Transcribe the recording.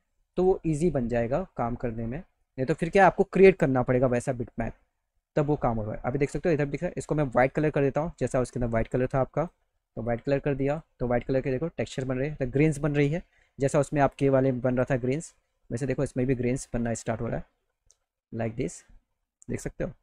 तो वो ईजी बन जाएगा काम करने में। नहीं तो फिर क्या आपको क्रिएट करना पड़ेगा वैसा बिट मैप, तब वो काम होगा। अभी देख सकते हो इधर दिख रहा है, इसको मैं वाइट कलर कर देता हूँ, जैसा उसके अंदर वाइट कलर था आपका, तो वाइट कलर कर दिया। तो वाइट कलर के देखो टेक्सचर बन रहे हैं, तो ग्रेन्स बन रही है, जैसा उसमें आपके वाले बन रहा था ग्रेन्स, वैसे देखो इसमें भी ग्रेन्स बनना स्टार्ट हो रहा है, लाइक दिस, देख सकते हो।